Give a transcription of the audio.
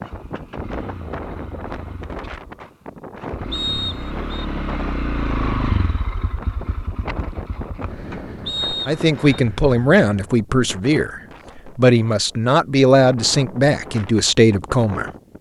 I think we can pull him round if we persevere, but he must not be allowed to sink back into a state of coma.